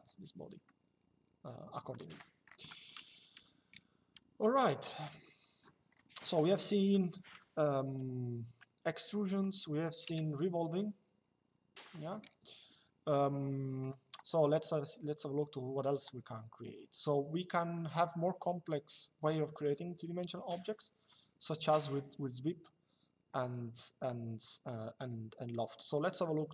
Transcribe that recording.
this body accordingly. All right, so we have seen extrusions, we have seen revolving, yeah. So let's have a look to what else we can create. So we can have more complex way of creating two-dimensional objects, such as with Zwip and Loft. So let's have a look